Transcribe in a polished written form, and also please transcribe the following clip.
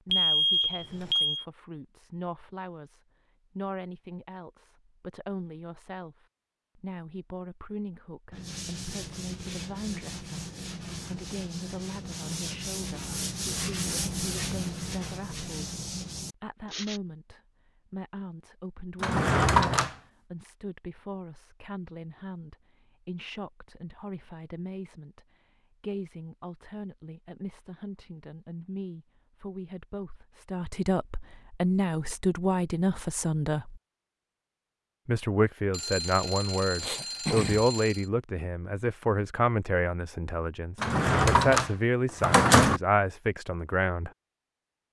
Now he cares nothing for fruits, nor flowers, nor anything else, but only yourself. Now he bore a pruning hook and personated a vine dresser, and again with a ladder on his shoulder, he seemed as if he was going to gather apples. At that moment, my aunt opened one door and stood before us, candle in hand, in shocked and horrified amazement, gazing alternately at Mr. Huntingdon and me, for we had both started up, and now stood wide enough asunder. Mr. Wickfield said not one word, though the old lady looked at him as if for his commentary on this intelligence, but sat severely silent, with his eyes fixed on the ground.